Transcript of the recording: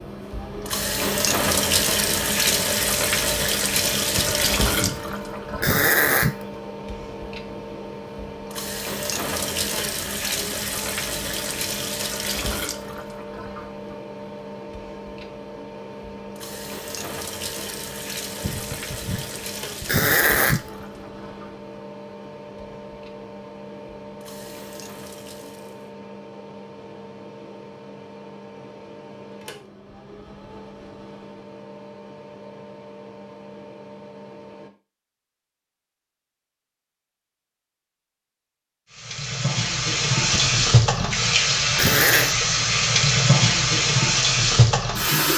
(no speech)